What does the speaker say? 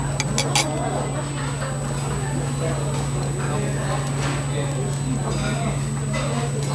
(no speech)